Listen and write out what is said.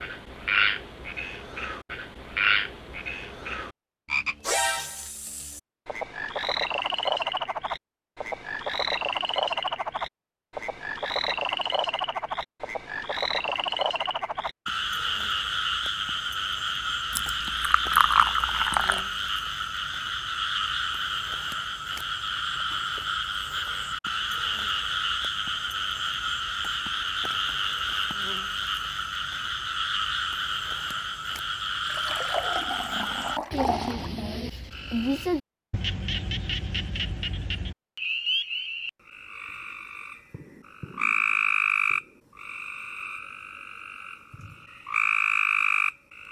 Bisa